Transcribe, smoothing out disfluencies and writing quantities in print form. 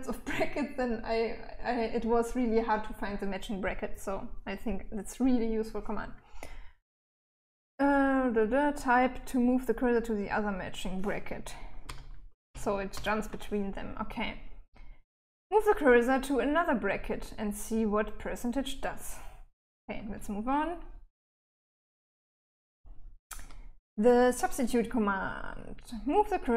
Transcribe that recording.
of brackets, then it was really hard to find the matching bracket. So I think that's really useful command. Type to move the cursor to the other matching bracket. So it jumps between them. Okay. Move the cursor to another bracket and see what percentage does. Okay, let's move on. The substitute command. Move the cursor